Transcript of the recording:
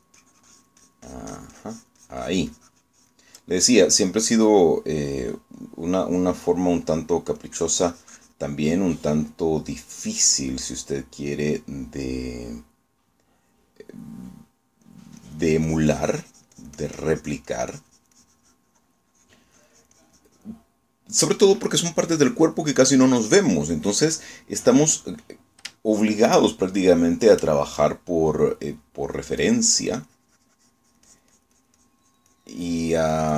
Ajá, ahí. Le decía, siempre ha sido una forma un tanto caprichosa, también un tanto difícil, si usted quiere, de emular, de replicar. Sobre todo porque son partes del cuerpo que casi no nos vemos. Entonces estamos obligados prácticamente a trabajar por referencia y a